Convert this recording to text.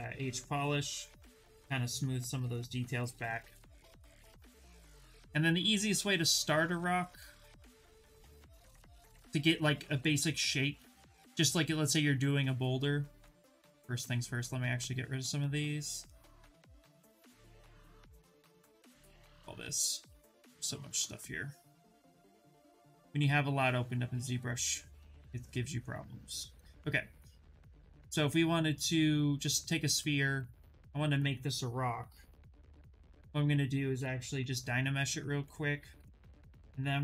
H-polish, kind of smooth some of those details back. And then the easiest way to start a rock, to get like a basic shape, just like let's say you're doing a boulder. First things first, let me actually get rid of some of these. All this. So much stuff here. When you have a lot opened up in ZBrush, it gives you problems. Okay. So if we wanted to just take a sphere, I want to make this a rock. What I'm going to do is actually just Dynamesh it real quick. And then I'm